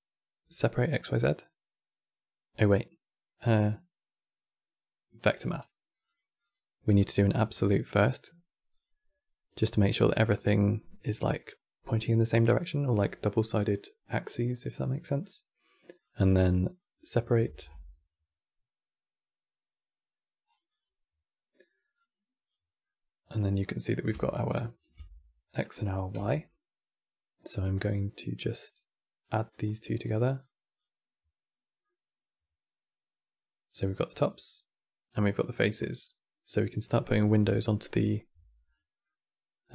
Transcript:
separate x, y, z. Oh wait, vector math. We need to do an absolute first, just to make sure that everything is like pointing in the same direction, or like double-sided axes, if that makes sense. And then separate. And then you can see that we've got our x and our y. So I'm going to just add these two together. So we've got the tops and we've got the faces. So we can start putting windows onto the